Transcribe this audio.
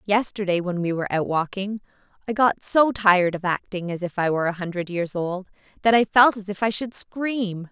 Yesterday when we were out walking, I got so tired of acting as if I were 100 years old that I felt as if I should scream.